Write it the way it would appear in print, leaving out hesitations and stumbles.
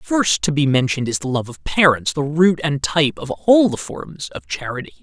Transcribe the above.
First to be mentioned is the love of parents, the root and type of all the forms of charity.